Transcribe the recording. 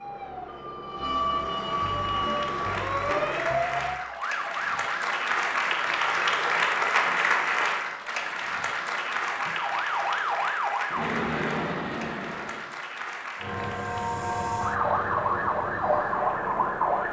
(no speech)